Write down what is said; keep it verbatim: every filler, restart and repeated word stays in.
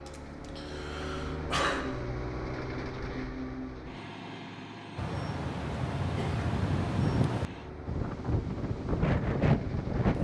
(no speech)